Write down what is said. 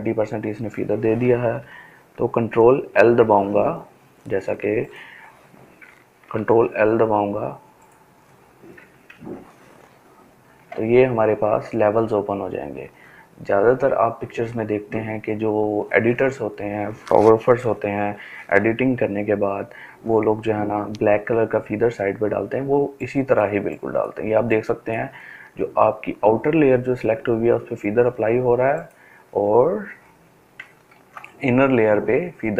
30% इसने फीडर दे दिया है। तो कंट्रोल L दबाऊंगा, जैसा कि कंट्रोल L दबाऊंगा तो ये हमारे पास लेवल्स ओपन हो जाएंगे। ज़्यादातर आप पिक्चर्स में देखते हैं कि जो एडिटर्स होते हैं, फोटोग्राफर्स होते हैं, एडिटिंग करने के बाद वो लोग जो है ना ब्लैक कलर का फीदर साइड पे डालते हैं, वो इसी तरह ही बिल्कुल डालते हैं। ये आप देख सकते हैं जो आपकी आउटर लेयर जो सिलेक्ट हुई है उस पर फीदर अप्लाई हो रहा है और इनर लेयर पे फीदर